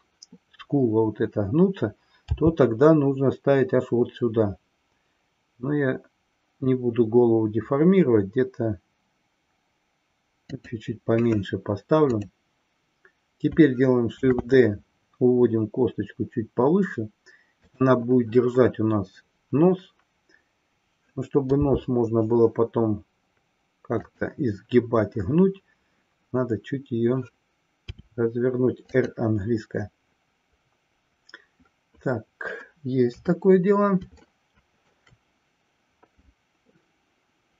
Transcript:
скула вот эта гнуться, то тогда нужно ставить аж вот сюда. Но я не буду голову деформировать, где-то чуть-чуть поменьше поставлю. Теперь делаем Shift D, уводим косточку чуть повыше. Она будет держать у нас нос. Но чтобы нос можно было потом как-то изгибать и гнуть, надо чуть ее развернуть. R английская. Так, есть такое дело.